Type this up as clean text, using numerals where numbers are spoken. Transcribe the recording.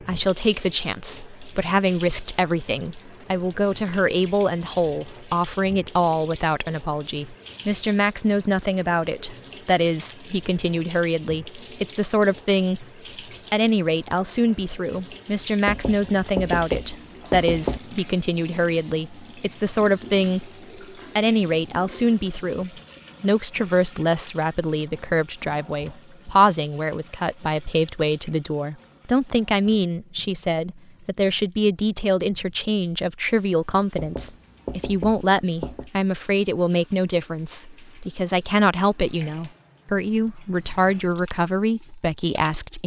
I shall take the chance, but having risked everything, I will go to her able and whole, offering it all without an apology. Mr. Max knows nothing about it. That is, he continued hurriedly, it's the sort of thing... At any rate, I'll soon be through. Mr. Max knows nothing about it. That is, he continued hurriedly, it's the sort of thing... At any rate, I'll soon be through. Noakes traversed less rapidly the curved driveway, pausing where it was cut by a paved way to the door. Don't think I mean, she said, that there should be a detailed interchange of trivial confidence. If you won't let me, I'm afraid it will make no difference, because I cannot help it, you know. Hurt you? Retard your recovery? Becky asked